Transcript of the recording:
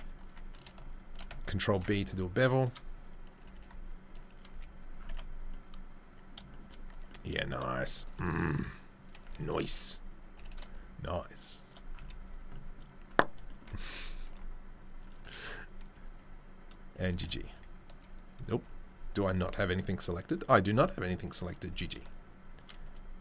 Control B to do a bevel. Yeah, nice. Nice. Nice. And GG. Nope. Do I not have anything selected? I do not have anything selected. GG.